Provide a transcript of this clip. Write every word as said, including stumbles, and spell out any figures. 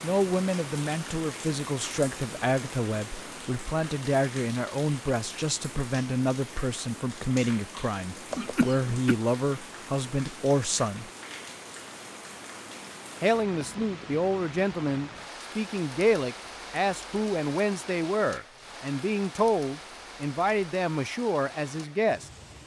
No women of the mental or physical strength of Agatha Webb would plant a dagger in her own breast just to prevent another person from committing a crime, were he lover, husband, or son. Hailing the sloop, the older gentleman, speaking Gaelic, asked who and whence they were, and being told, invited them ashore as his guests.